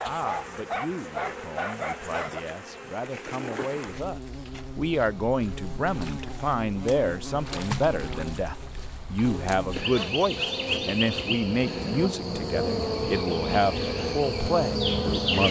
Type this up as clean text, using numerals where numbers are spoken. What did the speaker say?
"Ah, but you, Malcolm," replied the ass, "rather come away with us. We are going to Bremen to find there something better than death. You have a good voice, and if we make music together it will have full play."